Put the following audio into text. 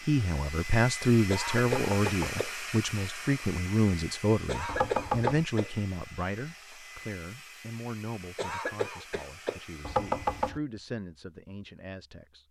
He, however, passed through this terrible ordeal, which most frequently ruins its votary, and eventually came out brighter, clearer, and more noble for the conscious polish which he received. True descendants of the ancient Aztecs,